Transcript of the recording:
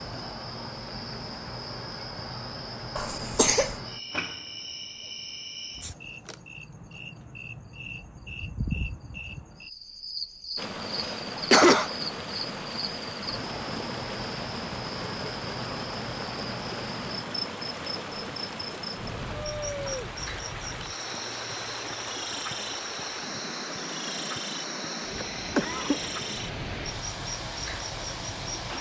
(no speech)